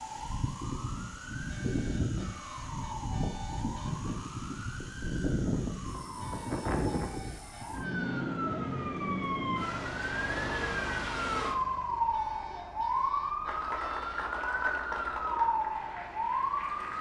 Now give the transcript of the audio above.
(no speech)